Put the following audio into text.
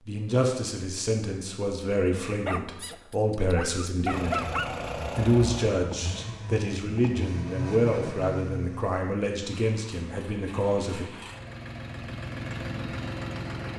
The injustice of his sentence was very flagrant. All Paris was indignant, and it was judged that his religion and wealth, rather than the crime alleged against him, had been the cause of it.